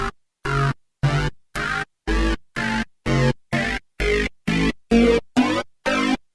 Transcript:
(no speech)